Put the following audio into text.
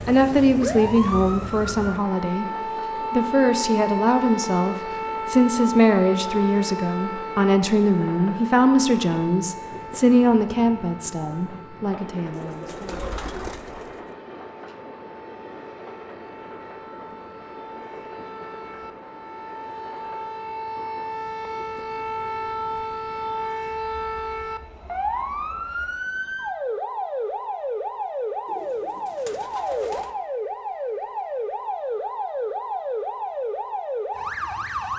and after he was leaving home for a summer holiday, the first he had allowed himself since his marriage 3 years ago. On entering the room, he found Mr. Jones sitting on the camp bedstead like a table.